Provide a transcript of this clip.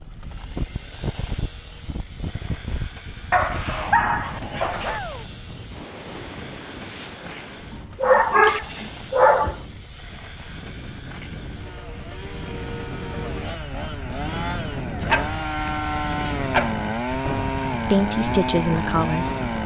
Dainty stitches in the collar.